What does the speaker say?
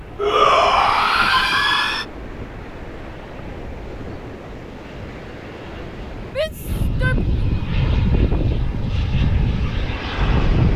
Mr.